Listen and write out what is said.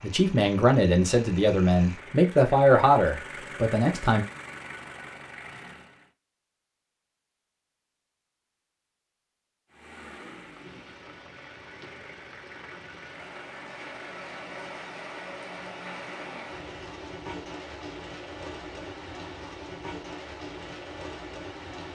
The chief man grunted and said to the other men, "Make the fire hotter." But the next time